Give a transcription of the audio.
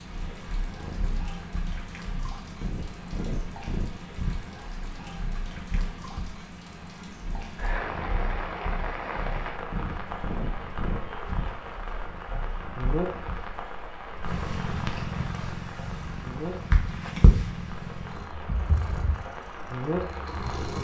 Nope. Nope. Nope.